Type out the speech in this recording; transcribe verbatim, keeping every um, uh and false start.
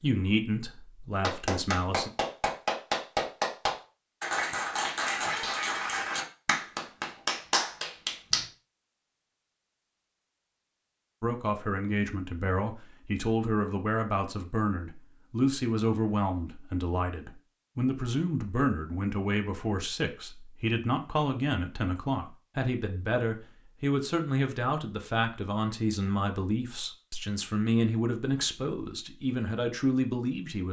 "You needn't," laughed Miss Malleson. Broke off her engagement to Beryl, he told her of the whereabouts of Bernard. Lucy was overwhelmed and delighted. When the presumed Bernard went away before six he did not call again at ten o'clock. Had he been better he would certainly have doubted the fact of aunties and my beliefs. Questions from me and he would have been exposed, even had I truly believed he was